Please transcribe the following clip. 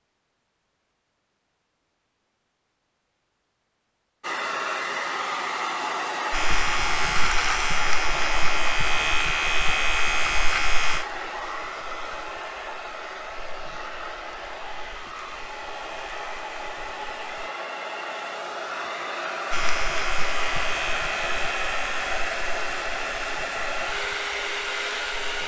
(no speech)